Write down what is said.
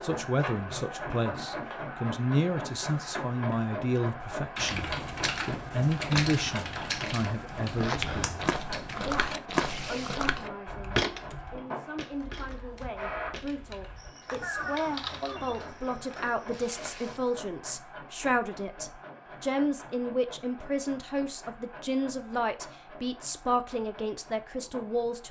Such weather in such a place comes nearer to satisfying my ideal of perfection than any condition that I have ever experienced. Uncompromising, in some indefinable way, brutal, its square bulk blotted out the disk's effulgence, shrouded it. Gems in which imprisoned hosts of the jinns of light beat sparkling against their crystal walls to